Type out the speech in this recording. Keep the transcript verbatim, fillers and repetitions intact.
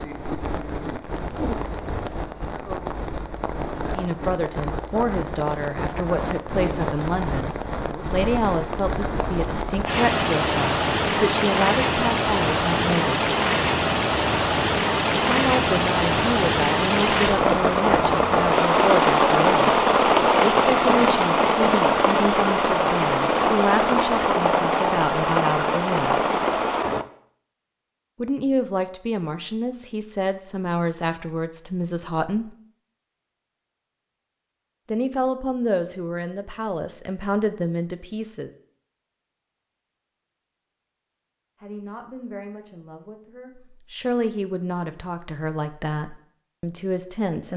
Dean of Brotherton, or his daughter, after what took place up in London. Lady Alice felt this to be a distinct threat to herself, but she allowed it to pass by without notice. My life would not agree with that when my good Uncle Lorient shall find out my origin clearly. This speculation was too deep even for Mister Thorn, who laughed and shuffled himself about and got out of the room. "Wouldn't you have liked to be a Marchioness?" he said some hours afterwards to Missus Houghton. Then he fell upon those who were in the palace and pounded them into pieces. Had he not been very much in love with her, surely he would not have talked to her like that. To his tents and